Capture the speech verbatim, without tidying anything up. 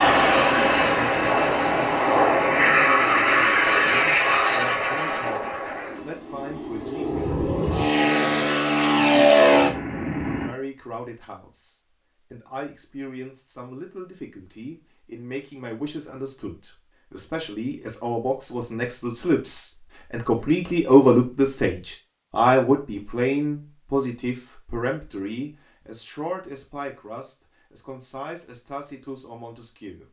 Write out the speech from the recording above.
Don't hurry. Let's find twenty very crowded house, and I experienced some little difficulty in making my wishes understood, especially as our box was next to slips and completely overlooked the stage. I would be plain, positive, peremptory, as short as pie crust, as concise as Tacitus or Montesquieu.